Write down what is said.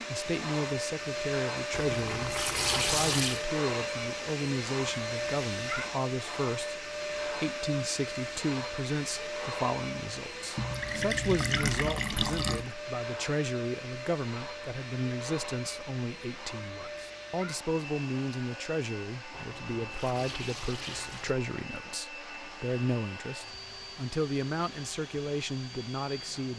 The state knew of the Secretary of the Treasury comprising the period from the organization of the government to August 1st, 1862 presents the following results. Such was the result presented by the Treasury of a government that had been in existence only 18 months. All disposable means in the Treasury were to be applied to the purchase of Treasury notes, bearing no interest, until the amount in circulation did not exceed